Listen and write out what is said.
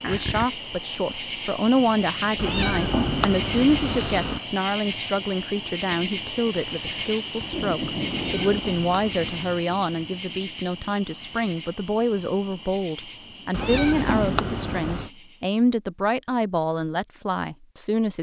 It was sharp but short, for Onawandah had his knife, and as soon as he could get the snarling, struggling creature down, he killed it with a skilful stroke. It would have been wiser to hurry on and give the beast no time to spring, but the boy was overbold, and fitting an arrow to the string, aimed at the bright eyeball and let fly. As soon as his